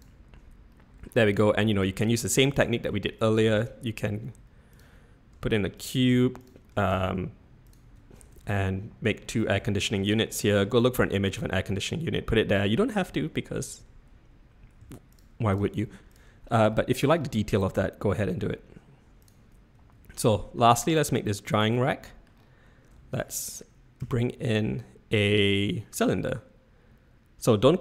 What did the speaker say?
There we go. And you can use the same technique that we did earlier. You can put in a cube and make 2 air conditioning units here. Go look for an image of an air conditioning unit, put it there. You don't have to, because why would you? But if you like the detail of that, go ahead and do it. So lastly, let's make this drying rack. Let's bring in a cylinder. So don't